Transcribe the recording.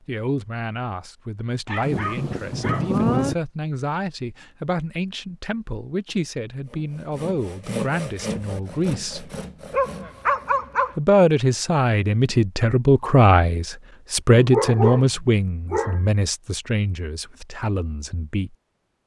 The old man asked with the most lively interest, and even with a certain anxiety, about an ancient temple, which he said had been of old the grandest in all Greece. The bird at his side emitted terrible cries, spread its enormous wings, and menaced the strangers with talons and beaks.